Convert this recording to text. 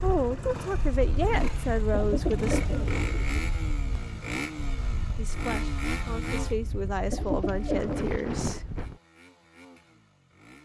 Oh, don't talk of it yet, said Rose with a he splashed on his face with eyes full of unshed tears.